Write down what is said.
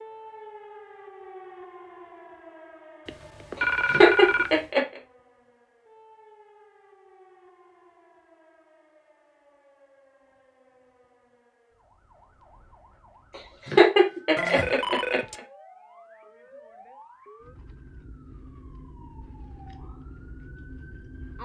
(no speech)